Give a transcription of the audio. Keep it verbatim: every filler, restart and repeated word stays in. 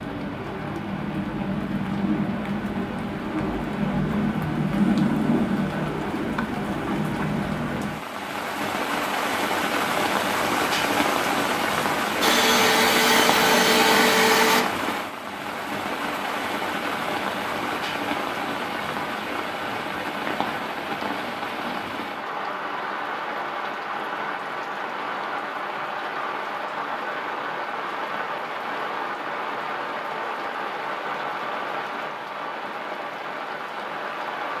(no speech)